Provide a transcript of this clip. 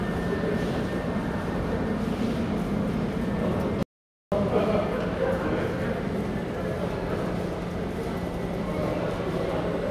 (no speech)